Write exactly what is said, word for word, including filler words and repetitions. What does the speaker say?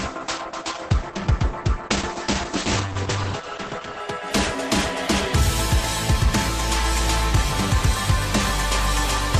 (no speech)